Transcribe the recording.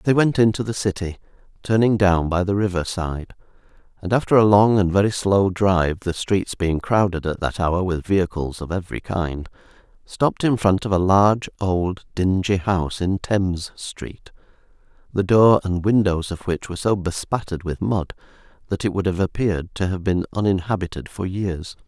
They went into the city, turning down by the riverside, and after a long and very slow drive, the streets being crowded at that hour with vehicles of every kind, stopped in front of a large, old, dingy house in Thames Street, the door and windows of which were so bespattered with mud that it would have appeared to have been uninhabited for years.